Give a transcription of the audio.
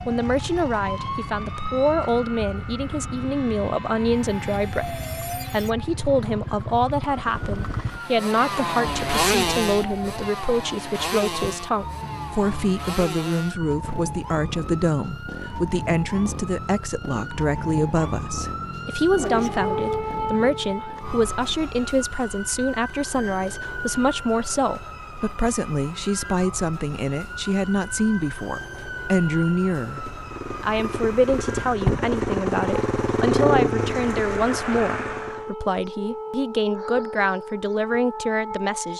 When the merchant arrived, he found the poor old man eating his evening meal of onions and dry bread. And when he told him of all that had happened, he had not the heart to proceed to load him with the reproaches which rose to his tongue. 4 feet above the room's roof was the arch of the dome, with the entrance to the exit lock directly above us. If he was dumbfounded, the merchant, who was ushered into his presence soon after sunrise, was much more so. But presently she spied something in it she had not seen before, and drew nearer. I am forbidden to tell you anything about it until I have returned there once more, replied he. He gained good ground for delivering to her the message